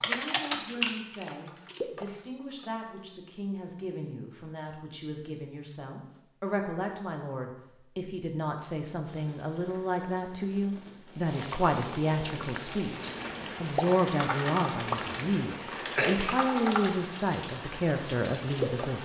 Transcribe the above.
But I have heard him say, distinguish that which the king has given you from that which you have given yourself. Recollect, my lord, if he did not say something a little like that to you. That is quite a theatrical speech. Absorbed as you are by your disease, entirely loses sight of the character of Louis XIII.